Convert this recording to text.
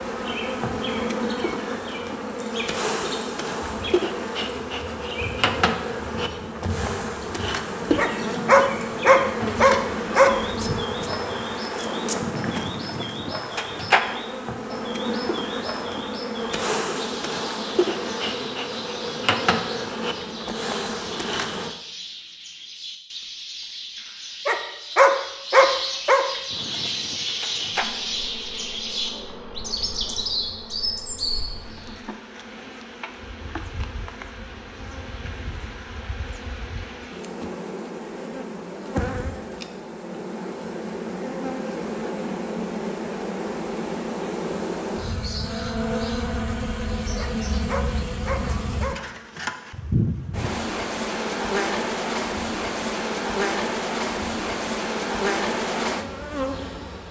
(no speech)